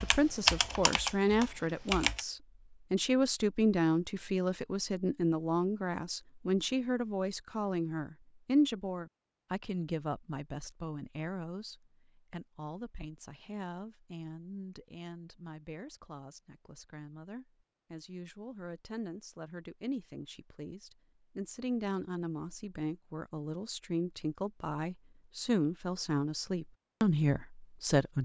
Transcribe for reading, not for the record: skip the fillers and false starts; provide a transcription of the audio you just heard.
The princess, of course, ran after it at once, and she was stooping down to feel if it was hidden in the long grass when she heard a voice calling her. "Ingiborg!" "I can give up my best bow and arrows, and all the paints I have, and my bear's claws necklace, grandmother." As usual, her attendants let her do anything she pleased, and sitting down on a mossy bank where a little stream tinkled by, soon fell sound asleep. "Sit down here," said